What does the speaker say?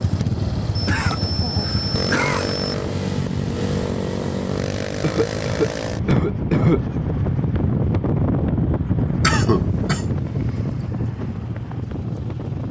(no speech)